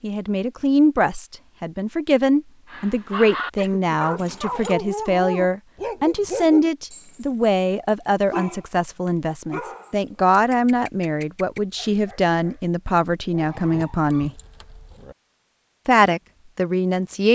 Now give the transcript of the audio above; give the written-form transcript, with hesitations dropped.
He had made a clean breast, had been forgiven, and the great thing now was to forget his failure and to send it the way of other unsuccessful investments. Thank God I'm not married. What would she have done in the poverty now coming upon me? Phatic, the renunciation